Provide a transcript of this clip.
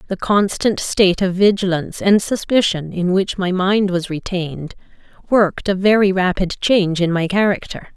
The constant state of vigilance and suspicion in which my mind was retained worked a very rapid change in my character.